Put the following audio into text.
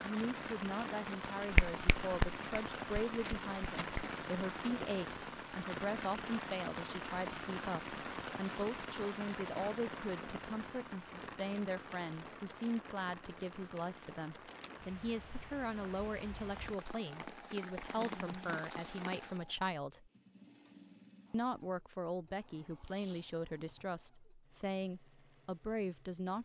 Eunice would not let him carry her as before, but trudged bravely behind him, though her feet ached, and her breath often failed as she tried to keep up, and both children did all they could to comfort and sustain their friend, who seemed glad to give his life for them. Then he has put her on a lower intellectual plane. He is withheld from her as he might from a child. Not work for old Becky, who plainly showed her distrust, saying, "A brave does not